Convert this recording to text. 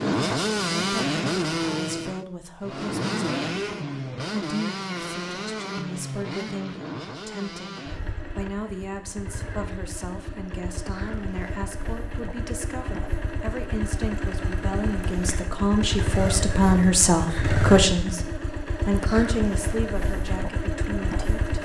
It's filled with hopeless misery. A demon suggestion whispered within her, tempting her. By now the absence of herself and Gaston and their escort would be discovered. Every instinct was rebelling against the calm she forced upon herself. Cushions. And clenching the sleeve of her jacket between her teeth